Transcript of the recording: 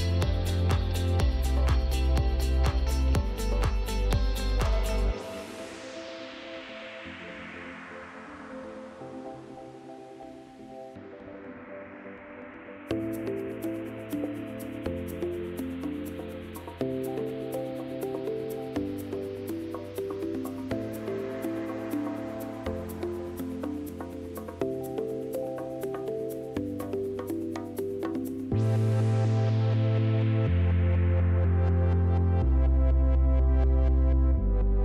(no speech)